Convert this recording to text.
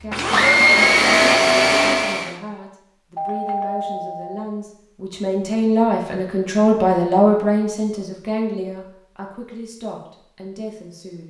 The breathing motions of the lungs, which maintain life and are controlled by the lower brain centers of ganglia, are quickly stopped and death ensues.